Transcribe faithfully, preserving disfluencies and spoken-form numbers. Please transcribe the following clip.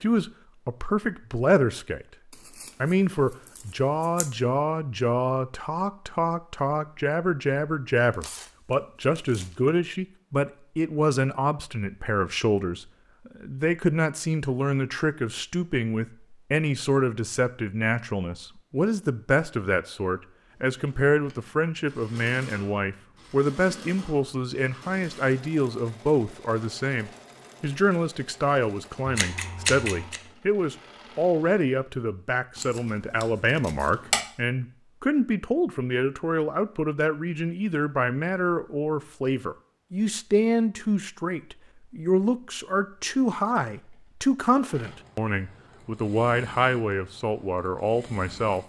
do is a perfect blatherskate. I mean, for jaw, jaw, jaw, talk, talk, talk, jabber, jabber, jabber. But just as good as she... But it was an obstinate pair of shoulders. They could not seem to learn the trick of stooping with any sort of deceptive naturalness. What is the best of that sort, as compared with the friendship of man and wife, where the best impulses and highest ideals of both are the same? His journalistic style was climbing steadily. It was already up to the back settlement Alabama mark, and couldn't be told from the editorial output of that region either by matter or flavor. You stand too straight. Your looks are too high, too confident. Morning, with the wide highway of salt water all to myself,